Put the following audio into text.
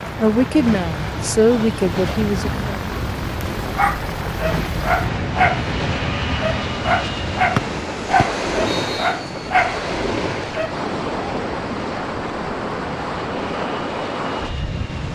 A wicked man, so wicked that he was a crow.